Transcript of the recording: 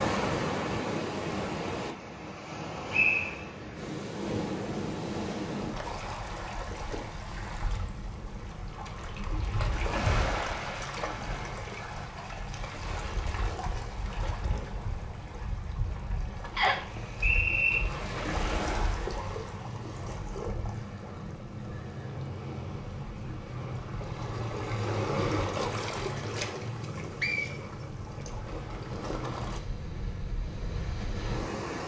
(no speech)